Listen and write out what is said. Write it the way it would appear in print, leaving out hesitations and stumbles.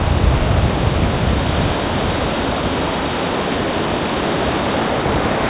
(no speech)